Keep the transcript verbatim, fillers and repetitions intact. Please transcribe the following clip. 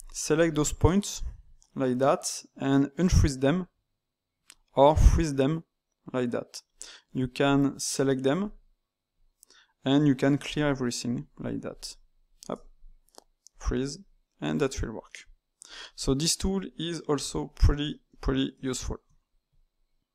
select those points like that and unfreeze them or freeze them like that. You can select them and you can clear everything like that. Up, freeze, and that will work. So this tool is also pretty, pretty useful.